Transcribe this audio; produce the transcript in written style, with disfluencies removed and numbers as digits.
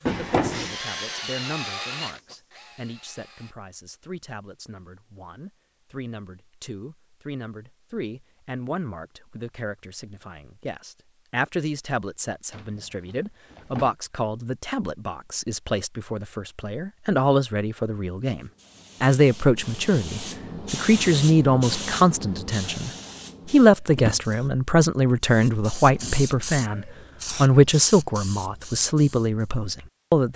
The faces of the tablets bear numbers or marks, and each set comprises 3 tablets numbered 1, 3 numbered 2, 3 numbered 3, and 1 marked with a character signifying guest. After these tablet sets have been distributed, a box called the tablet box is placed before the first player, and all is ready for the real game. As they approach maturity, the creatures need almost constant attention. He left the guest room and presently returned with a white paper fan, on which a silkworm moth was sleepily reposing. All that